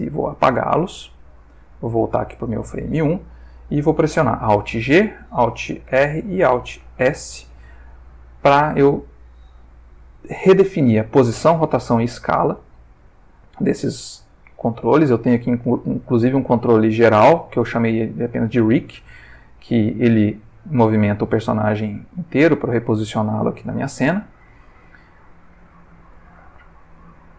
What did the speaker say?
e vou apagá-los. Vou voltar aqui para o meu frame 1 e vou pressionar Alt G, Alt R e Alt S para eu redefinir a posição, rotação e escala desses controles. Eu tenho aqui inclusive um controle geral, que eu chamei apenas de Rig, que ele movimenta o personagem inteiro para reposicioná-lo aqui na minha cena.